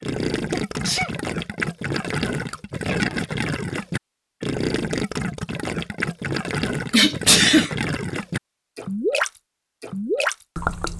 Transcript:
(no speech)